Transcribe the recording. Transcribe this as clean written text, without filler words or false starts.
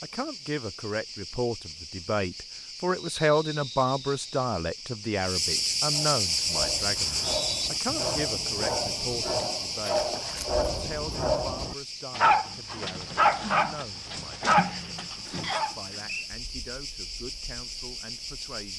I can't give a correct report of the debate, for it was held in a barbarous dialect of the Arabic, unknown to my dragoness. I can't give a correct report of the debate, for it was held in a barbarous dialect of the Arabic, unknown to my dragoness. By that antidote of good counsel and persuasion,